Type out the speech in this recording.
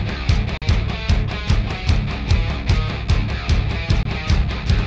(no speech)